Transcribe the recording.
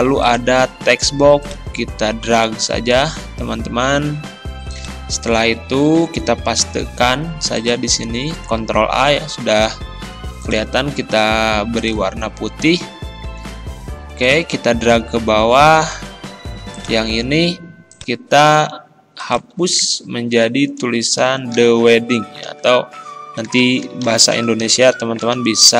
lalu ada text box, kita drag saja teman-teman. Setelah itu kita pastekan saja di sini, Ctrl A ya, sudah kelihatan, kita beri warna putih. Oke, kita drag ke bawah. Yang ini kita hapus menjadi tulisan The Wedding ya, atau nanti bahasa Indonesia teman-teman bisa